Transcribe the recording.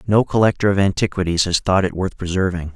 No collector of antiquities has thought it worth preserving.